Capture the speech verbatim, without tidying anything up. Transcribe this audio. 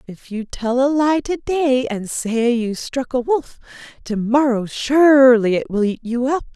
If you tell a lie today and say you struck a wolf, tomorrow surely it will eat you up.